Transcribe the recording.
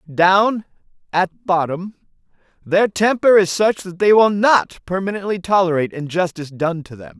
Down at bottom, their temper is such that they will not permanently tolerate injustice done to them.